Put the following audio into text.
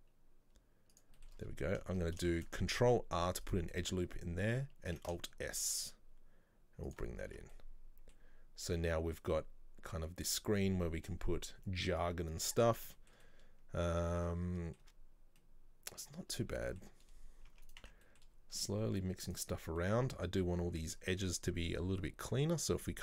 There we go. I'm going to do Control R to put an edge loop in there and Alt S. And we'll bring that in. So now we've got kind of this screen where we can put jargon and stuff. It's not too bad. Slowly mixing stuff around. I do want all these edges to be a little bit cleaner. So if we